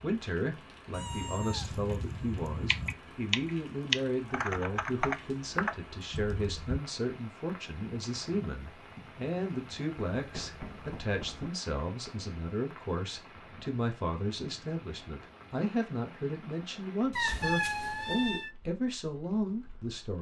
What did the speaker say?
Winter, like the honest fellow that he was, immediately married the girl who had consented to share his uncertain fortune as a seaman, and the two blacks attached themselves, as a matter of course, to my father's establishment. I have not heard it mentioned once for, ever so long, the story.